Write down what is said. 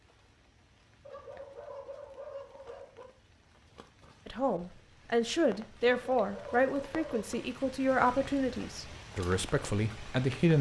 At home, and should, therefore, write with frequency equal to your opportunities. Respectfully, at the hidden